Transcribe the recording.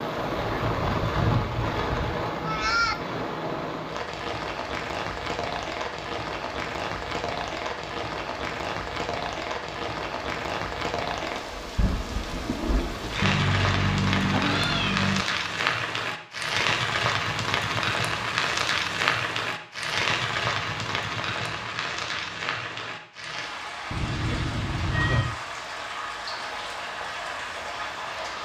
(no speech)